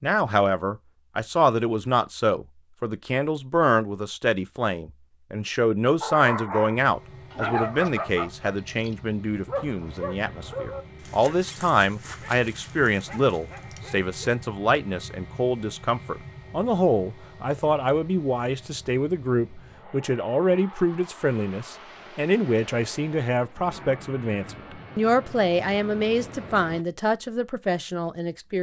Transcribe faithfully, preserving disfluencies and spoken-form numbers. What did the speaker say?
Now, however, I saw that it was not so, for the candles burned with a steady flame, and showed no signs of going out, as would have been the case had the change been due to fumes in the atmosphere. All this time I had experienced little, save a sense of lightness and cold discomfort. On the whole, I thought I would be wise to stay with a group which had already proved its friendliness, and in which I seemed to have prospects of advancement. In your play I am amazed to find the touch of the professional and experienced.